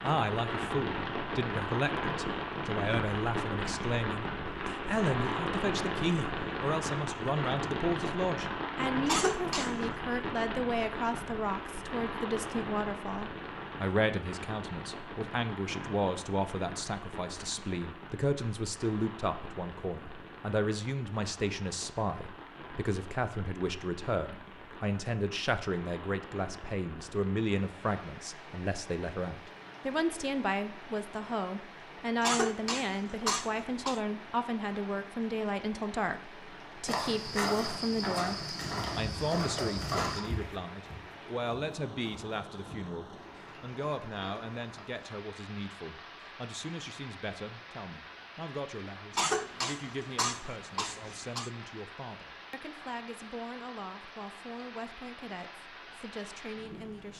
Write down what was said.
I, like a fool, didn't recollect it, till I heard her laughing and exclaiming, "Ellen, you'll have to fetch the key, or else I must run round to the porter's lodge." And musing profoundly, Kurt led the way across the rocks towards the distant waterfall. I read in his countenance what anguish it was to offer that sacrifice to spleen. The curtains were still looped up at one corner, and I resumed my station as spy, because if Catherine had wished to return, I intended shattering their great glass panes to 1,000,000 of fragments unless they let her out. Their one standby was the hoe, and not only the man, but his wife and children often had to work from daylight until dark to keep the wolf from the door. I informed the street, and he replied, "Well, let her be till after the funeral, and go up now and then to get her what is needful, and as soon as she seems better, tell me. I've got your letters, and if you give me any pertness, I'll send them to your father." The American flag is borne aloft while 4 West Point cadets suggest training and leadership.